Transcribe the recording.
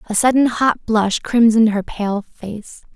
A sudden hot blush crimsoned her pale face.